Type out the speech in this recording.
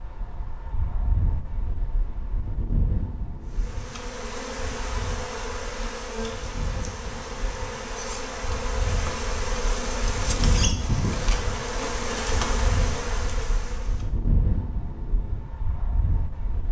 (no speech)